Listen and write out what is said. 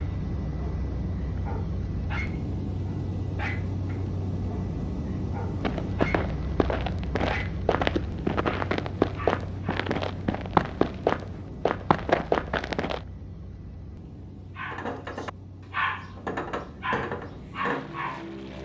(no speech)